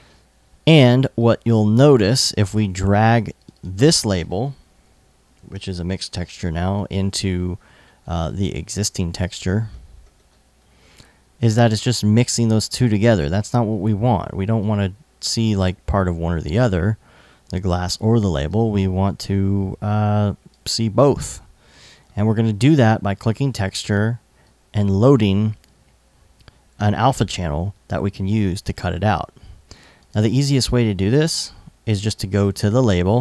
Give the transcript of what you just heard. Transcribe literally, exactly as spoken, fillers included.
And what you'll notice if we drag this label, which is a mixed texture now, into uh, the existing texture, is that it's just mixing those two together. That's not what we want. We don't want to see like part of one or the other, the glass or the label. We want to uh, see both. And we're going to do that by clicking texture and loading an alpha channel that we can use to cut it out. Now the easiest way to do this is just to go to the label